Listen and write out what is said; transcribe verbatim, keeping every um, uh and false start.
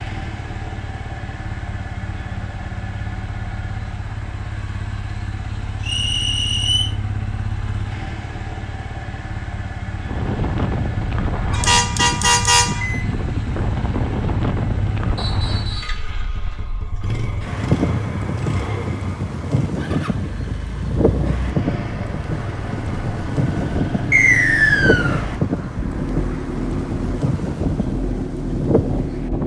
(no speech)